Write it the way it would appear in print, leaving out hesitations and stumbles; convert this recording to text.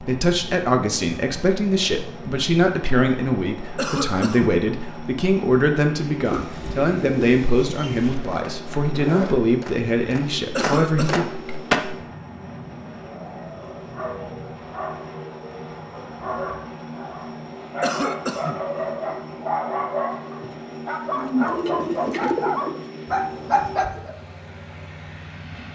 They touched at Augustine, expecting the ship, but she not appearing in a week, the time they waited, the king ordered them to be gone, telling them they imposed on him with lies, for he did not believe they had any ship. However, he did.